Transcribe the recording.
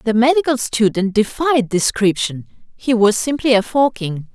The medical student defied description. He was simply a Fawking.